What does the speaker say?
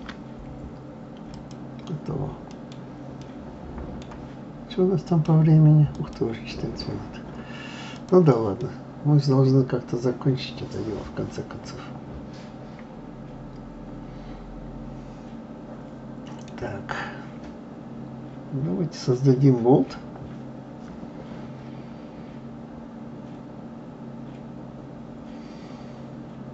Готово. Что у нас там по времени? Ух ты, уже 14 минут. Ну да ладно. Мы должны как-то закончить это дело в конце концов. Так. Давайте создадим болт.